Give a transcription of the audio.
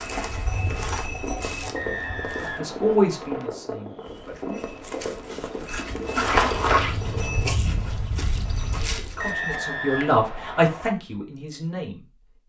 It's always been the same, but continents of your love, I thank you in his name.